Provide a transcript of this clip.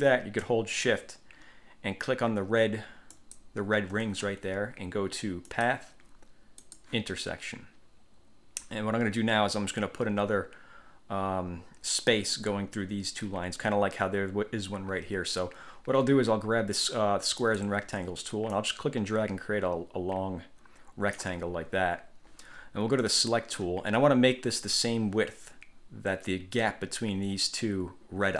that, you could hold Shift and click on the red rings right there and go to Path, Intersection. And what I'm going to do now is I'm just going to put another space going through these two lines, kind of like how there is one right here. So what I'll do is I'll grab this Squares and Rectangles tool, and I'll just click and drag and create a long rectangle like that. And we'll go to the Select tool, and I want to make this the same width that the gap between these two red